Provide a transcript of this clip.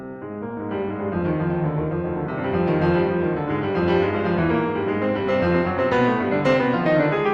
(no speech)